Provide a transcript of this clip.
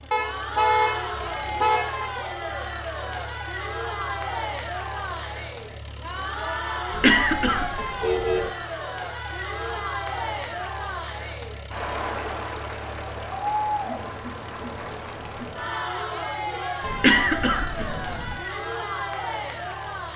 (no speech)